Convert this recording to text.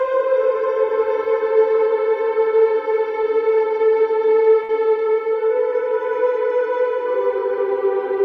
(no speech)